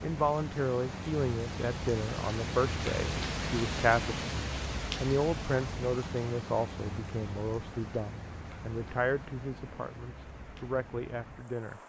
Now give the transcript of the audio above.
Involuntarily feeling this at dinner on the first day, he was taciturn, and the old prince, noticing this also, became morosely dumb, and retired to his apartments directly after dinner.